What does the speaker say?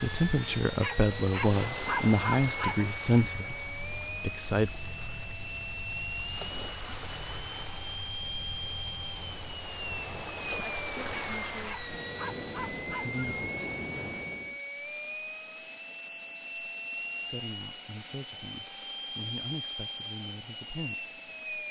The temperature of Bedloe was, in the highest degree, sensitive, excitable. Setting out in search of him when he unexpectedly made his appearance.